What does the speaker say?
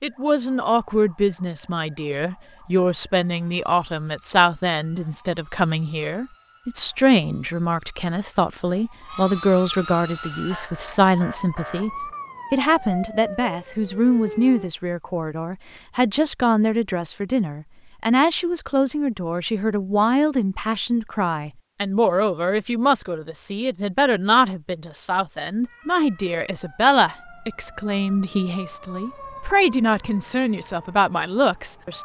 "It was an awkward business, my dear, your spending the autumn at Southend instead of coming here." "It's strange," remarked Kenneth thoughtfully, while the girls regarded the youth with silent sympathy. It happened that Beth, whose room was near this rear corridor, had just gone there to dress for dinner, and as she was closing her door she heard a wild, impassioned cry. "And moreover, if you must go to the sea, it had better not have been to Southend." "My dear Isabella," exclaimed he hastily, "pray do not concern yourself about my looks.